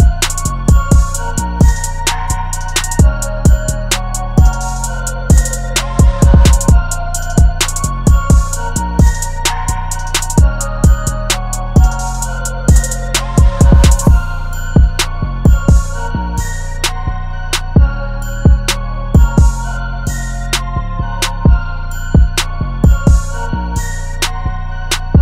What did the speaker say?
(no speech)